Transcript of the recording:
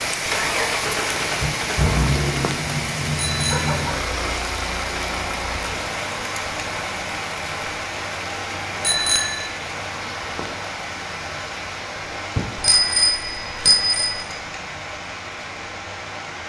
(no speech)